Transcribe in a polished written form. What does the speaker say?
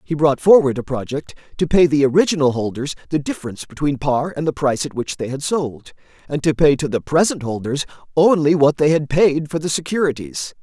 He brought forward a project to pay the original holders the difference between par and the price at which they had sold, and to pay to the present holders only what they had paid for the securities.